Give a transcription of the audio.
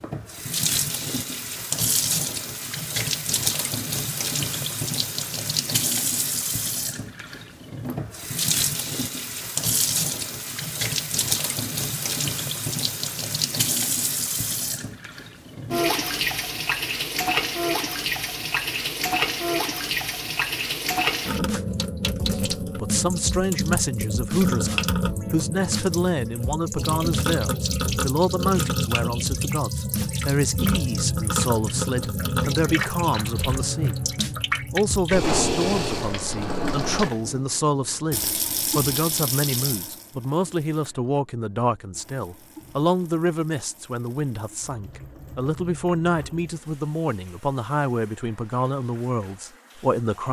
Some strange messengers of Hudrazan, whose nest had lain in one of Pegana's vales, below the mountains whereon sit the gods. There is ease in the soul of Slid, and there be calms upon the sea. Also there be storms upon the sea, and troubles in the soul of Slid. For the gods have many moods, but mostly he loves to walk in the dark and still, along the river mists when the wind hath sank. A little before night meeteth with the morning upon the highway between Pegana and the worlds, or in the